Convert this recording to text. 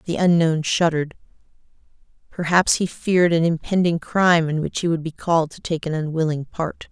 The unknown shuddered. Perhaps he feared an impending crime in which he would be called to take an unwilling part.